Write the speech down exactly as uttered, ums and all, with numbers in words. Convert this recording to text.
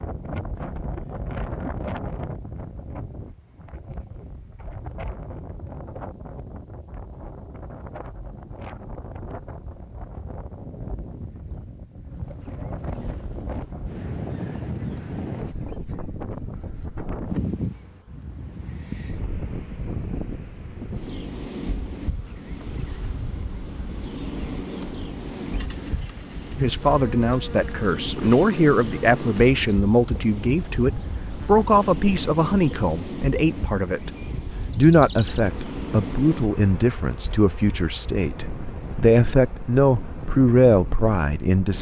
His father denounced that curse, nor hear of the approbation the multitude gave to it, broke off a piece of a honeycomb, and ate part of it. Do not affect a brutal indifference to a future state. They affect no puerile pride in